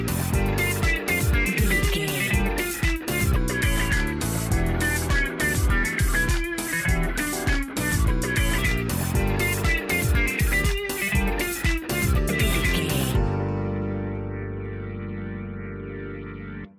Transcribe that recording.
(no speech)